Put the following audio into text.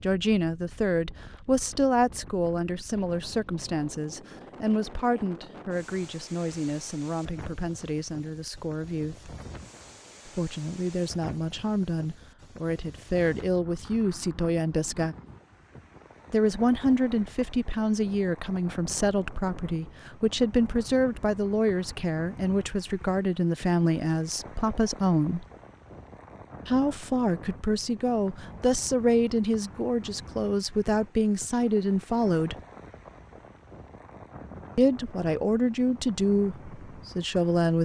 Georgina, the third, was still at school under similar circumstances, and was pardoned her egregious noisiness and romping propensities under the score of youth. Fortunately, there's not much harm done, or it had fared ill with you, citoyen Desgas. There is 150 pounds a year coming from settled property, which had been preserved by the lawyer's care, and which was regarded in the family as Papa's own. How far could Percy go, thus arrayed in his gorgeous clothes, without being sighted and followed? "Did what I ordered you to do," said Chauvelin with